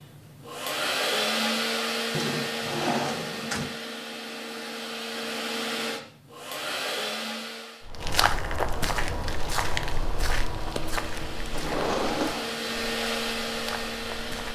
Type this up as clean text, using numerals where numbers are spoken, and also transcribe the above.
(no speech)